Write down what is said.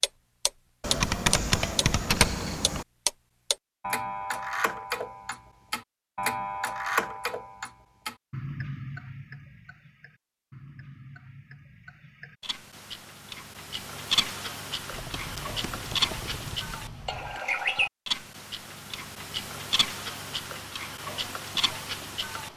(no speech)